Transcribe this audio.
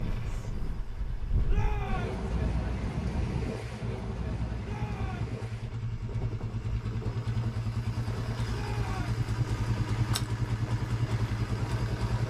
(no speech)